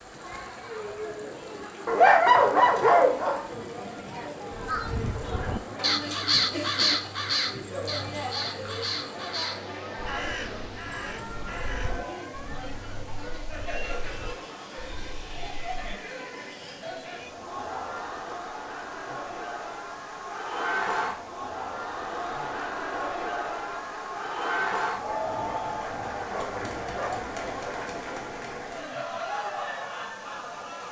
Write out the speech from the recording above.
(no speech)